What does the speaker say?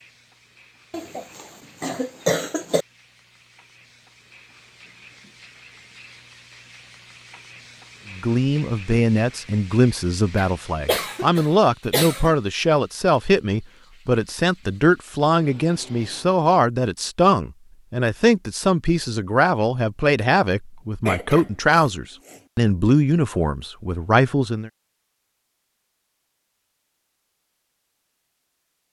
Gleam of bayonets and glimpses of battle flags. I'm in luck that no part of the shell itself hit me, but it sent the dirt flying against me so hard that it stung. And I think that some pieces of gravel have played havoc with my coat and trousers. In blue uniforms with rifles in their